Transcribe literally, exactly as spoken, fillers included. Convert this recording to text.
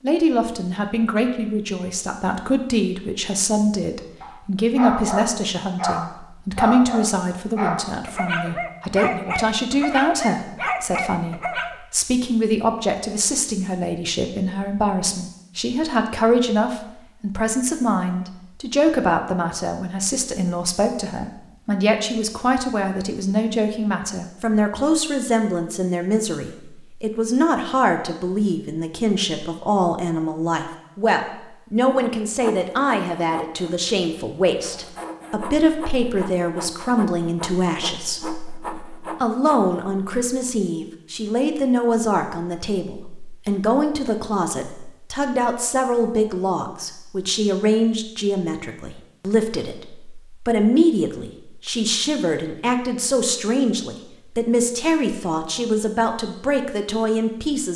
Lady Lufton had been greatly rejoiced at that good deed which her son did in giving up his Leicestershire hunting and coming to reside for the winter at Framley. "I don't know what I should do without her," said Fanny, speaking with the object of assisting her ladyship in her embarrassment. She had had courage enough and presence of mind to joke about the matter when her sister-in-law spoke to her, and yet she was quite aware that it was no joking matter. From their close resemblance in their misery, it was not hard to believe in the kinship of all animal life. "Well, no one can say that I have added to the shameful waste." A bit of paper there was crumbling into ashes. Alone on Christmas Eve, she laid the Noah's Ark on the table, and going to the closet, tugged out several big logs, which she arranged geometrically, lifted it. But immediately she shivered and acted so strangely that Miss Terry thought she was about to break the toy in pieces